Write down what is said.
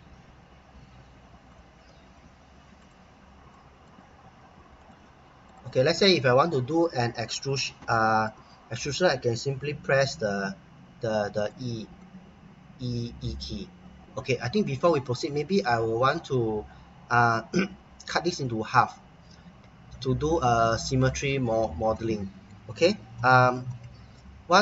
Okay, let's say if I want to do an extrusion, I can simply press the E key. Okay, I think before we proceed, maybe I will want to cut this into half to do a symmetry modeling. Okay,